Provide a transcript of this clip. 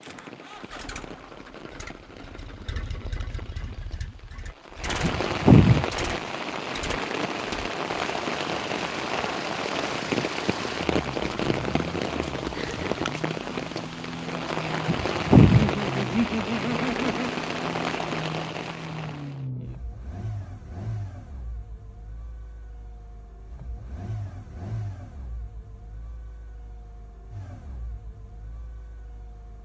(no speech)